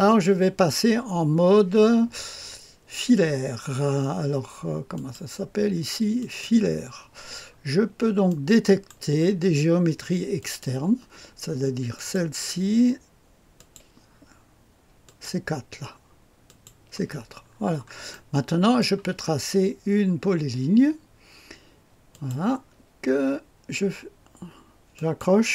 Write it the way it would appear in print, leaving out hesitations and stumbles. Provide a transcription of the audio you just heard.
Alors je vais passer en mode filaire. Alors comment ça s'appelle ici? Filaire. Je peux donc détecter des géométries externes, c'est-à-dire celle-ci, ces quatre là. Ces quatre. Voilà. Maintenant je peux tracer une polyligne. Voilà. Que j'accroche